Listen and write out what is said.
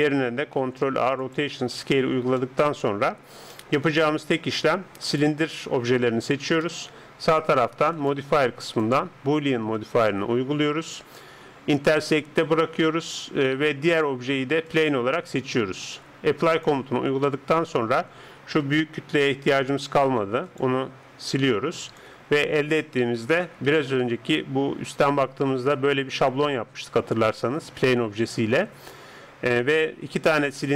Yerine de Ctrl+A Rotation Scale uyguladıktan sonra yapacağımız tek işlem silindir objelerini seçiyoruz. Sağ taraftan Modifier kısmından Boolean modifier'ını uyguluyoruz. Intersect'te bırakıyoruz ve diğer objeyi de Plane olarak seçiyoruz. Apply komutunu uyguladıktan sonra şu büyük kütleye ihtiyacımız kalmadı. Onu siliyoruz. Ve elde ettiğimizde biraz önceki bu üstten baktığımızda böyle bir şablon yapmıştık hatırlarsanız Plane objesiyle. Ve iki tane silindir